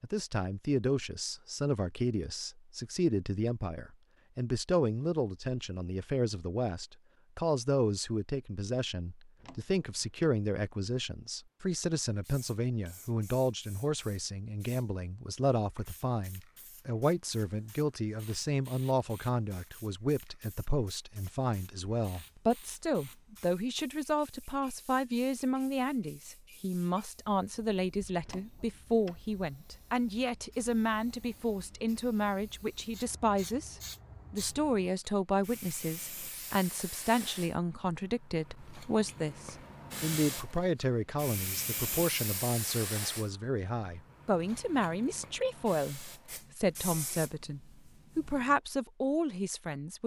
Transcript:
At this time Theodosius, son of Arcadius, succeeded to the empire, and bestowing little attention on the affairs of the West, caused those who had taken possession to think of securing their acquisitions. A free citizen of Pennsylvania who indulged in horse racing and gambling was let off with a fine. A white servant guilty of the same unlawful conduct was whipped at the post and fined as well. But still, though he should resolve to pass 5 years among the Andes, he must answer the lady's letter before he went. And yet is a man to be forced into a marriage which he despises? The story, as told by witnesses, and substantially uncontradicted, was this. In the proprietary colonies, the proportion of bond servants was very high. Going to marry Miss Trefoil, said Tom Surbiton, who perhaps of all his friends